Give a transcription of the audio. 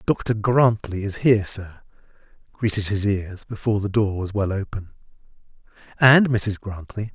"Dr. Grantley is here, sir," greeted his ears before the door was well open. And Mrs. Grantley,